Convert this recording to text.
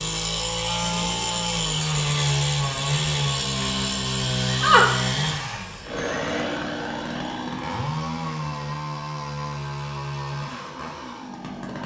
(no speech)